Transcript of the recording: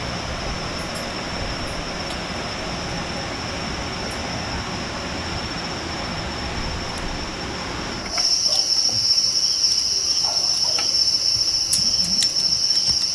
(no speech)